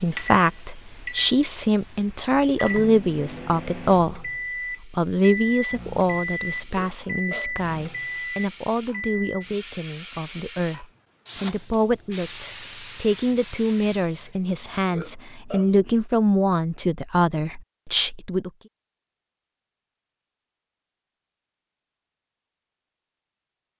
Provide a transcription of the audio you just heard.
In fact, she seemed entirely oblivious of it all, oblivious of all that was passing in the sky and of all the dewy awakening of the earth. And the poet looked, taking the 2 mirrors in his hands and looking from one to the other. It would